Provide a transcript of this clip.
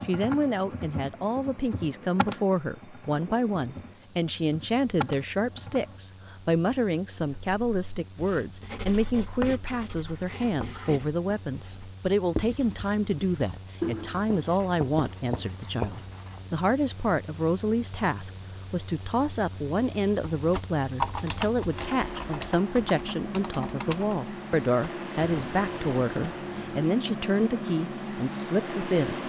She then went out and had all the Pinkies come before her, one by one, and she enchanted their sharp sticks by muttering some cabalistic words and making queer passes with her hands over the weapons. "But it will take him time to do that, and time is all I want," answered the child. The hardest part of Rosalie's task was to toss up one end of the rope ladder until it would catch on some projection on top of the wall. Mirador had his back toward her, and then she turned the key and slipped within.